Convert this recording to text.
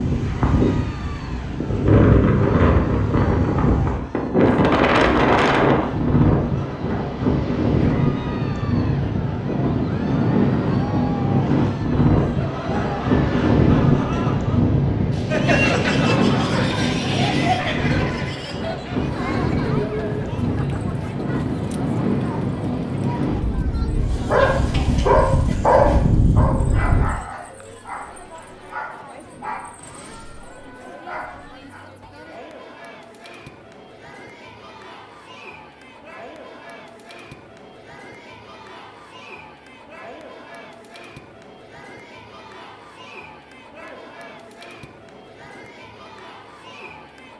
(no speech)